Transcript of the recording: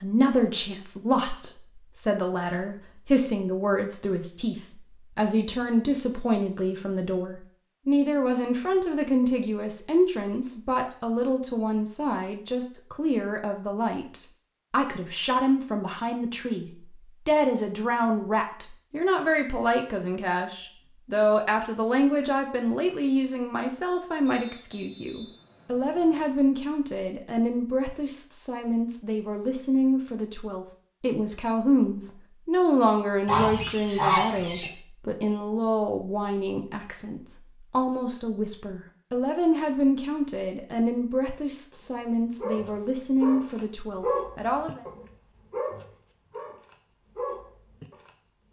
"Another chance lost!" said the latter, hissing the words through his teeth, as he turned disappointedly from the door. Neither was in front of the contiguous entrance, but a little to one side, just clear of the light. "I could have shot him from behind the tree. Dead as a drowned rat." "You're not very polite, cousin Cash, though after the language I've been lately using myself I might excuse you." 11 had been counted, and in breathless silence they were listening for the 12th. It was Calhoun's, no longer in roistering bravado, but in low, whining accents, almost a whisper. 11 had been counted, and in breathless silence they were listening for the 12th. At all events.